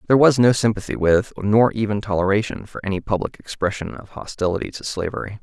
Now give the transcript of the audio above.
There was no sympathy with, nor even toleration for any public expression of hostility to slavery.